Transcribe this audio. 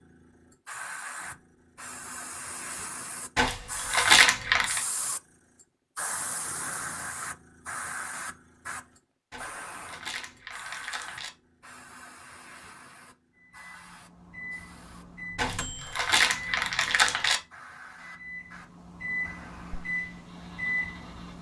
(no speech)